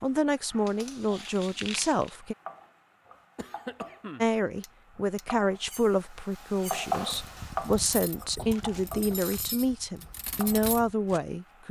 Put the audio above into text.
On the next morning, Lord George himself came Mary, with a carriage full of precautions, was sent into the deanery to meet him. In no other way